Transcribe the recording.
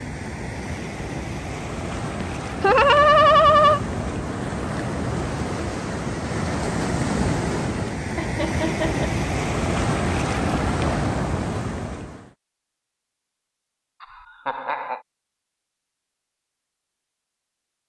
(no speech)